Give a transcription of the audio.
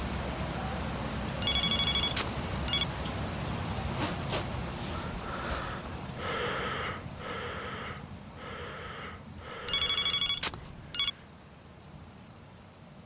(no speech)